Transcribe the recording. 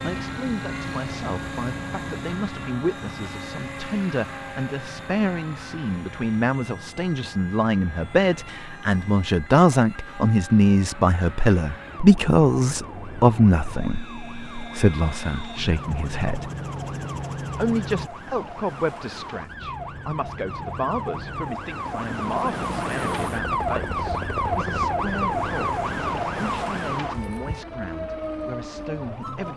I explained that to myself by the fact that they must have been witnesses of some tender and despairing scene between Mademoiselle Stangerson lying in her bed and Monsieur Darzac on his knees by her pillow. "Because of nothing," said Larsan, shaking his head. "Only just help Cobweb to stretch. I must go to the barber's, for methinks I am marvellously about the face. It is a square hole, each one in a moist ground, where a stone had evidently